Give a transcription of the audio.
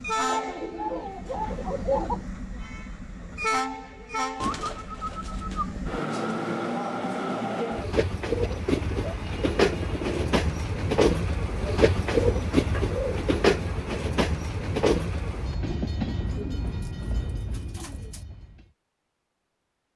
(no speech)